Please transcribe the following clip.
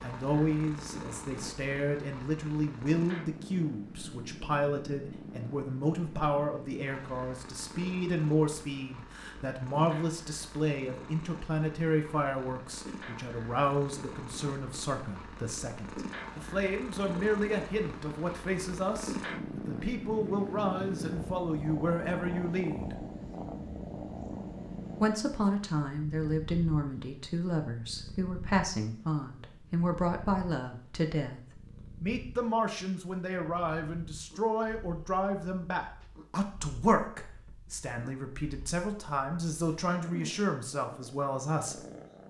And always, as they stared and literally willed the cubes which piloted and were the motive power of the air cars to speed and more speed, that marvelous display of interplanetary fireworks which had aroused the concern of Sarkhan II. The flames are merely a hint of what faces us. The people will rise and follow you wherever you lead. Once upon a time there lived in Normandy 2 lovers who were passing fond, and were brought by love to death. Meet the Martians when they arrive and destroy or drive them back. Out to work! Stanley repeated several times as though trying to reassure himself as well as us.